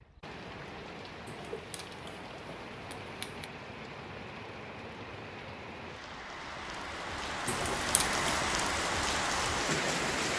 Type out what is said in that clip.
(no speech)